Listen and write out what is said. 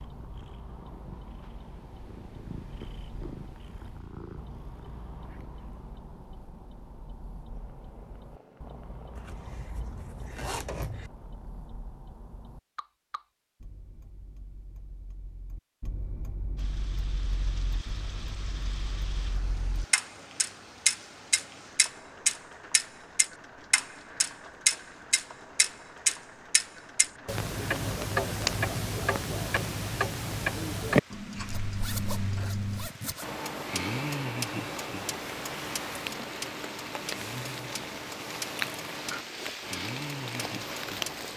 (no speech)